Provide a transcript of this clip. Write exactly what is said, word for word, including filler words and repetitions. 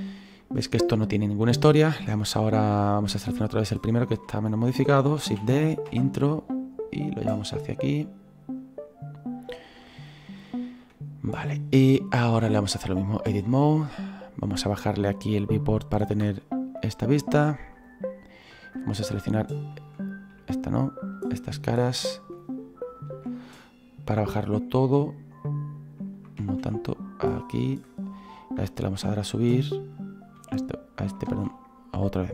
Veis que esto no tiene ninguna historia. Le damos ahora, vamos a seleccionar otra vez el primero que está menos modificado, Shift D, Intro, y lo llevamos hacia aquí. Vale, y ahora le vamos a hacer lo mismo, Edit Mode. Vamos a bajarle aquí el viewport para tener esta vista. Vamos a seleccionar esta, no, estas caras para bajarlo todo, no tanto aquí. A este le vamos a dar a subir, a este, a este perdón, a otra vez.